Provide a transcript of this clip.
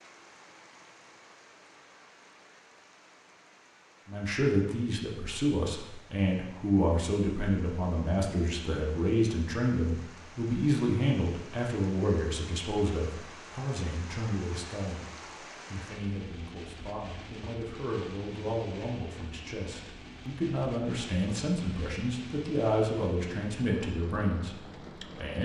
And I'm sure that these that pursue us and who are so dependent upon the masters that have raised and trained them will be easily handled after the warriors have disposed of. Tarzan turned to a stone, and Thane had been close by. He might have heard a low growl rumble from his chest. He could not understand sense impressions that the eyes of others transmit to their brains.